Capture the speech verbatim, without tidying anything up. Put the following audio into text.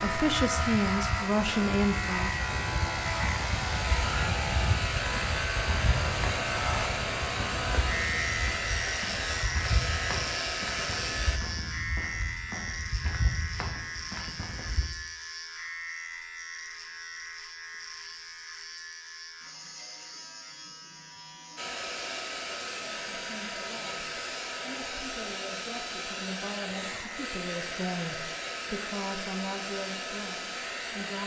Officious hands rushing anthem. Because I'm not very strong.